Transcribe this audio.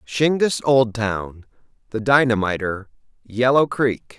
Shingis Old Town, The Dynamiter, Yellow Creek.